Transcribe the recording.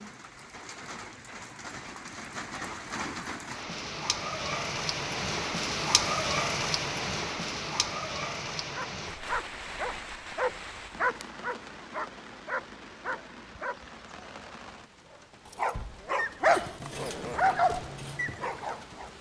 (no speech)